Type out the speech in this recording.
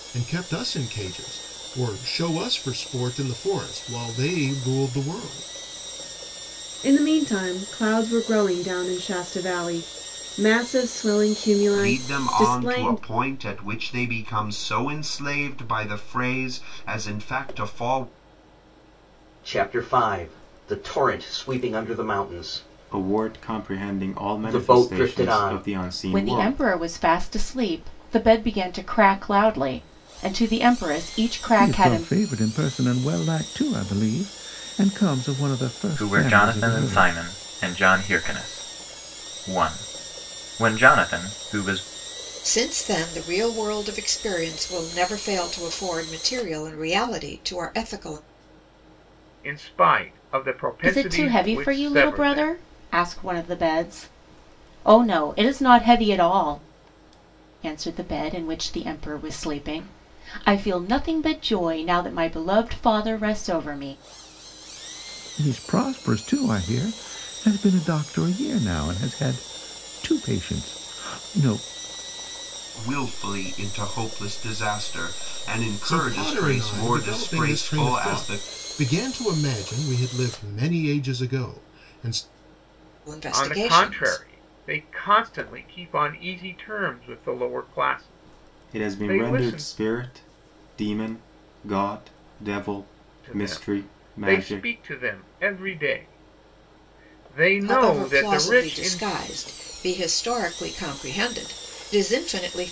and kept us in cages, or show us for sport in the forest while they ruled the world. In the meantime, clouds were growing down in Shasta Valley. Massive swelling cumuli lead them on to a point at which they become so enslaved by the phrase as in fact to fall. Chapter 5. The torrent sweeping under the mountains. A word comprehending all manifestations of the unseen world. When the emperor was fast asleep, the bed began to crack loudly, and to the empress each crack had a favorite in person and well liked too, I believe, and comes of one of the first who were Jonathan and Simon and John Hyrcanus. 1. When Jonathan, who was... Since then, the real world of experience will never fail to afford material and reality to our ethical... In spite of the propensity... Is it too heavy for you, little brother? Asked one of the beds. Oh no, it is not heavy at all, answered the bed in which the emperor was sleeping. I feel nothing but joy now that my beloved father rests over me. He's prosperous too, I hear. Has been a doctor a year now and has had 2 patients. No. Willfully into hopeless disaster, and incurred a disgrace more disgraceful as the... began to imagine we had lived many ages ago, and... On the contrary, they constantly keep on easy terms with the lower classes. It has been rendered spirit, demon, god, devil, mystery, magic. They speak to them every day. They know that the rich disguised be historically comprehended. It is infinitely